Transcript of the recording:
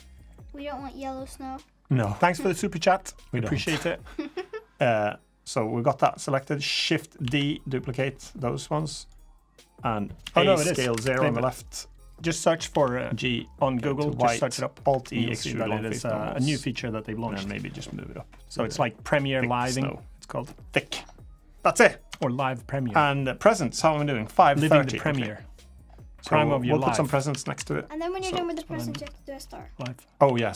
We don't want yellow snow. No. Thanks for the super chat. We appreciate it. So we got that selected. Shift D, duplicate those ones. And scale 0 on the left. Just search for G on Google. Just search it up. Alt E, extrude that it is a new feature that they've launched. And maybe just move it up. So it's like Premiere Living. It's called thick. That's it. Or live Premiere. And presents. How am I doing? 5:30. Living the Premiere. Okay. So we'll put some presents next to it. And then when you're done with the presents, you have to do a star. Live. Oh yeah.